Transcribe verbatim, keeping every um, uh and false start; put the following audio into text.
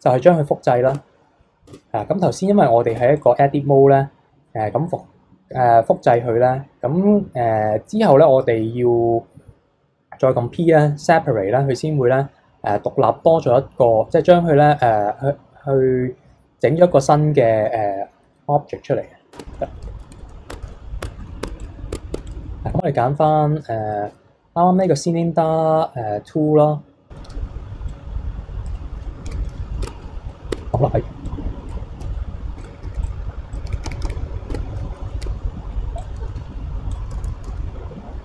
就係將佢複製啦。啊，咁頭先因為我哋係一個 edit mode 咧，誒咁複誒複製佢咧，咁誒之後咧我哋要再撳 P 咧 separate 咧，佢先會咧誒獨立多咗一個，即係將佢咧誒去去整咗一個新嘅誒 object 出嚟。咁我哋揀翻誒啱啱呢個 cylinder 誒 tool 咯。好啦，係。